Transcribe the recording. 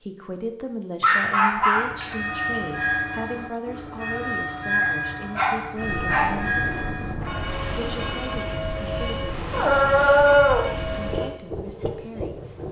He quitted the militia and engaged in trade, having brothers already established in a good way in London, which afforded him a favourable income, consulting Mr. Perry.